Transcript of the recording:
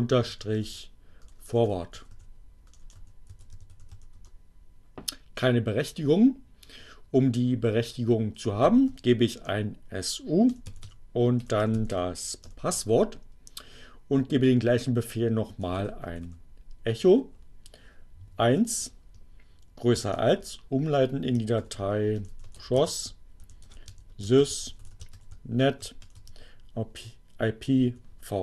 _forward. Keine Berechtigung. Um die Berechtigung zu haben, gebe ich ein SU und dann das Passwort und gebe den gleichen Befehl nochmal ein Echo 1 größer als, umleiten in die Datei cross sys net IPv6